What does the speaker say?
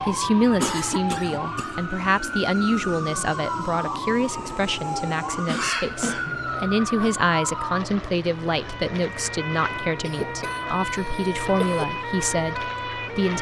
His humility seemed real, and perhaps the unusualness of it brought a curious expression to Maxinev's face, and into his eyes a contemplative light that Noakes did not care to meet. Oft-repeated formula, he said. The